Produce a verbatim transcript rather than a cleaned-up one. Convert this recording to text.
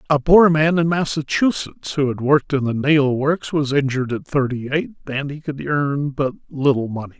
A poor man in Massachusetts who had worked in the nail works was injured at thirty-eight, and he could earn but little money.